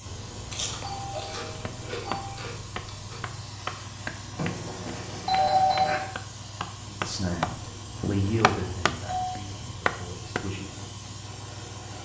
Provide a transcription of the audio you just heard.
Snail, we yielded thee that beauty before its vision.